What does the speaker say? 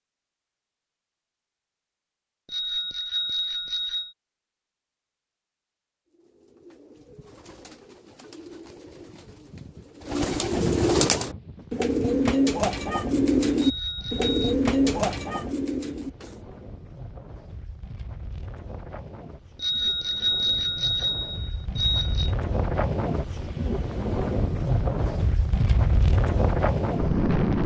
(no speech)